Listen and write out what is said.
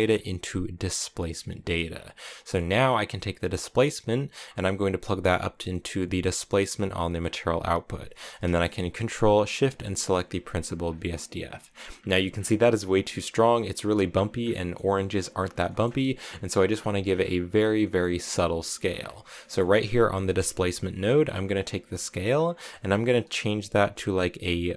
data into displacement data. So now I can take the displacement and I'm going to plug that up into the displacement on the material output. And then I can Control Shift and select the principled BSDF. Now you can see that is way too strong. It's really bumpy and oranges aren't that bumpy. And so I just want to give it a very, very subtle scale. So right here on the displacement node, I'm going to take the scale and I'm going to change that to like a